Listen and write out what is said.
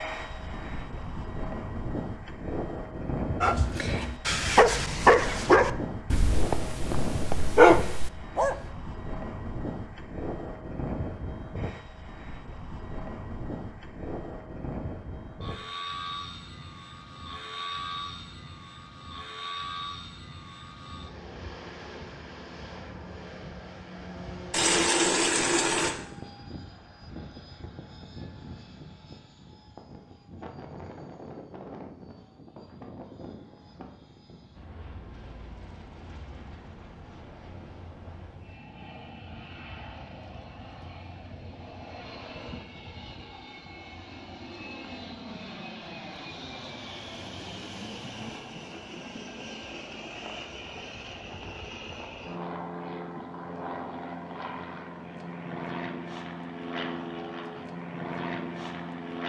(no speech)